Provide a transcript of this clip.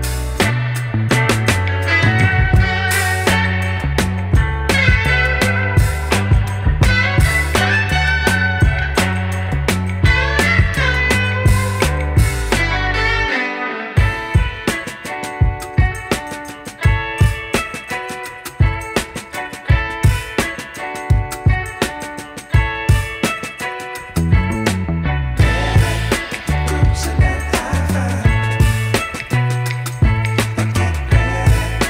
(no speech)